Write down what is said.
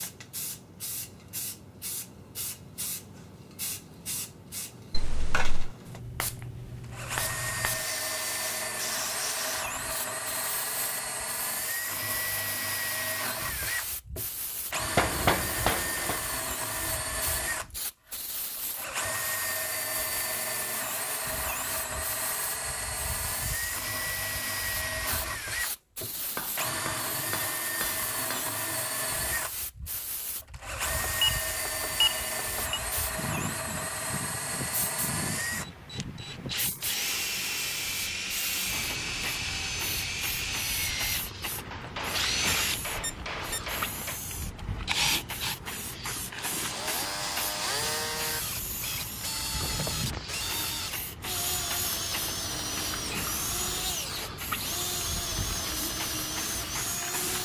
(no speech)